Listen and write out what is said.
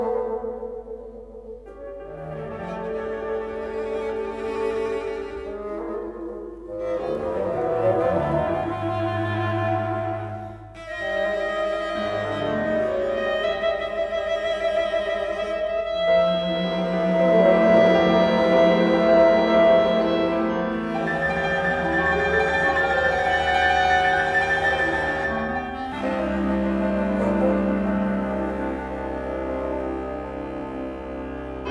(no speech)